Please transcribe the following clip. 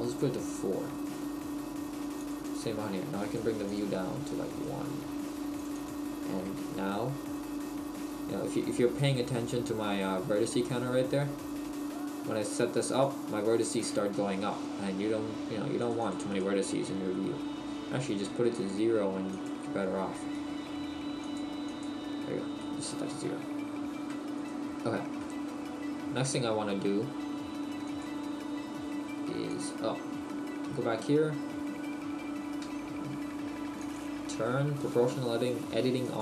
Let's put it to 4. Same on here. Now I can bring the view down to like 1. And now, you know, if you're paying attention to my vertice counter right there, when I set this up, my vertices start going up, and you don't want too many vertices in your view. Actually, just put it to 0 and you're better off. There you go. Just set that to 0. Okay. Next thing I want to do is go back here, turn proportional editing on.